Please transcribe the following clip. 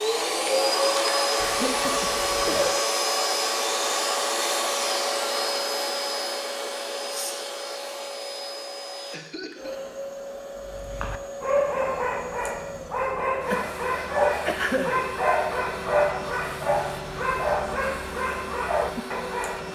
(no speech)